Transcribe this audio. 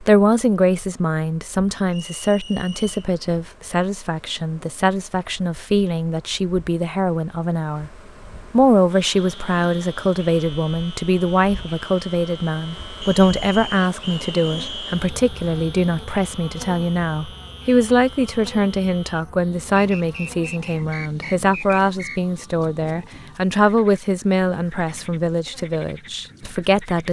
There was in Grace's mind sometimes a certain anticipative satisfaction, the satisfaction of feeling that she would be the heroine of an hour. Moreover, she was proud as a cultivated woman to be the wife of a cultivated man. But don't ever ask me to do it, and particularly do not press me to tell you now. He was likely to return to Hintock when the cider-making season came round, his apparatus being stored there, and travel with his mill and press from village to village. Forget that